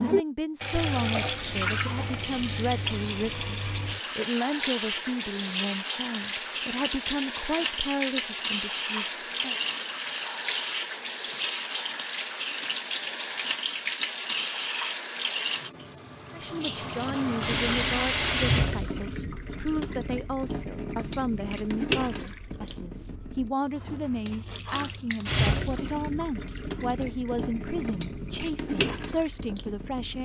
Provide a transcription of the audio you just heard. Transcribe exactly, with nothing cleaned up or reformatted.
Having been so long at service, it had become dreadfully rickety. It leant over feebly on one side. It had become quite paralytic from disuse. Which John uses in regard to the disciples proves that they also are from the Heavenly Father. Restless, he wandered through the maze, asking himself what it all meant, whether he was in prison, chafing, thirsting for the fresh air.